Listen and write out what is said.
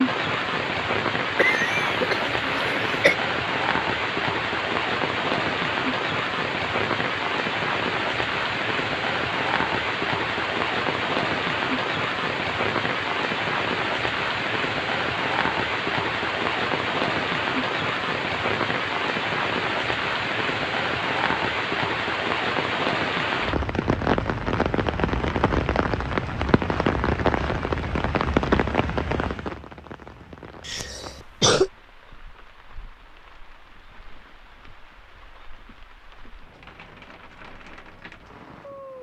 (no speech)